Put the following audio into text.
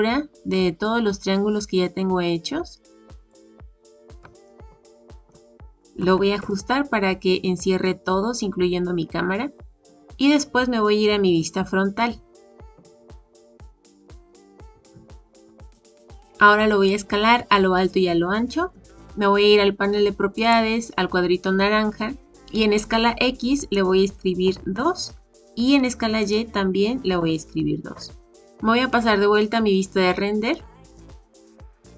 de todos los triángulos que ya tengo hechos. Lo voy a ajustar para que encierre todos, incluyendo mi cámara. Y después me voy a ir a mi vista frontal. Ahora lo voy a escalar a lo alto y a lo ancho. Me voy a ir al panel de propiedades, al cuadrito naranja. Y en escala X le voy a escribir 2. Y en escala Y también le voy a escribir 2. Me voy a pasar de vuelta a mi vista de render.